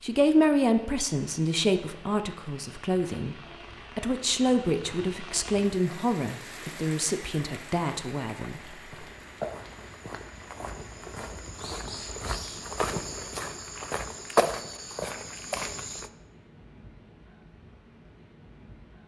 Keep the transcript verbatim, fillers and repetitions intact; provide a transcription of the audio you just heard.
She gave Marianne presents in the shape of articles of clothing, at which Slowbridge would have exclaimed in horror if the recipient had dared to wear them.